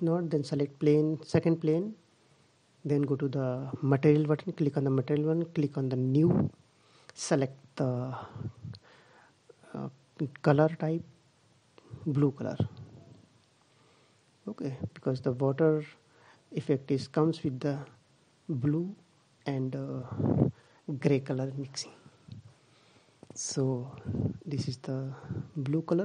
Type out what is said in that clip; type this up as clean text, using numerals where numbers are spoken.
not, then select plane, second plane, then go to the material button, click on the material one, click on the new, select the color type, blue color. Okay, because the water effect comes with the blue and gray color mixing. So this is the blue color.